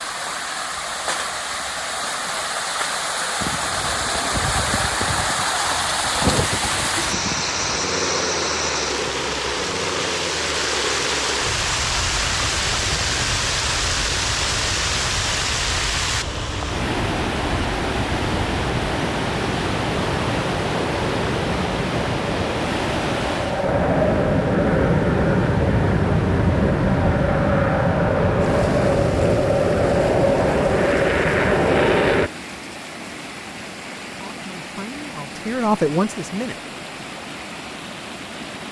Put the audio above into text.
I'll tear it off at once this minute.